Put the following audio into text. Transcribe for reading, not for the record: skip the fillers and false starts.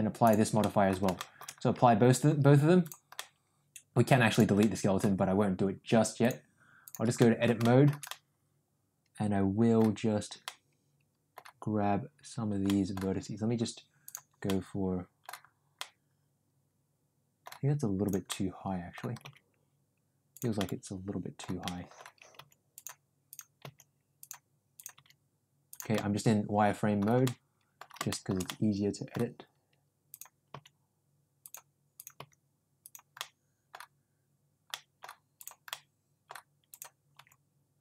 and apply this modifier as well. So apply both of them. We can actually delete the skeleton, but I won't do it just yet. I'll just go to edit mode, and I will just grab some of these vertices. Let me just go for, I think that's a little bit too high actually. Feels like it's a little bit too high. Okay, I'm just in wireframe mode, just because it's easier to edit.